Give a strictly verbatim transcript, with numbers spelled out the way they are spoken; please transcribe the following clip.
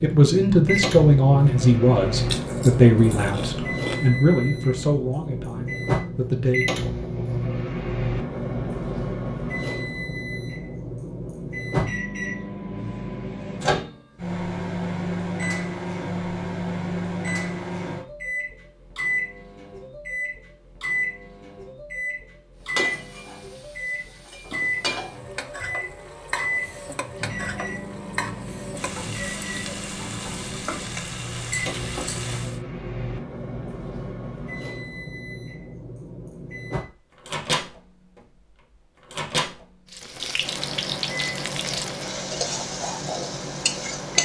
It was into this going on as he was that they relapsed, and really for so long a time that the day...